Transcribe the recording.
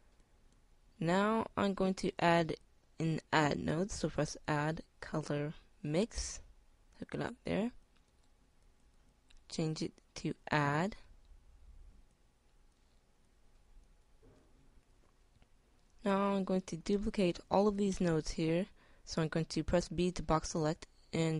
Now I'm going to add an add node. So first add color mix. Look it up there. Change it to add. Now I'm going to duplicate all of these nodes here. So I'm going to press B to box select and